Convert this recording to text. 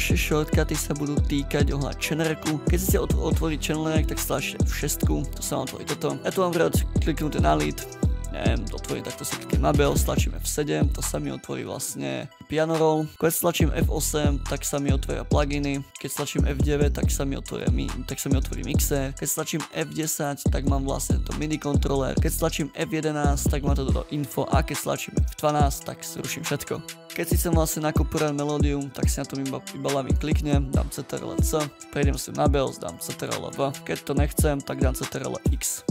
Shortcuty sa budú týkať ohľad channelku. Keď si otvoriť channelek, tak stlačíte F6, to sa vám otvorí toto. Ja tu mám vrát kliknuté na lead. Neviem, otvorím, takto si kliknem na bell, stlačím F7, to sa mi otvorí vlastne piano roll. Keď stlačím F8, tak sa mi otvoria pluginy. Keď stlačím F9, tak sa mi otvorí mixer. Keď stlačím F10, tak mám vlastne to MIDI controller. Keď stlačím F11, tak má to do info a keď stlačím F12, tak zruším všetko. Keď si chcem vlastne nakopírovať melódiu, tak si na tom iba ľavým kliknem, dám CTRL-C, prejdem si na bell, dám CTRL-V. Keď to nechcem, tak dám CTRL-X.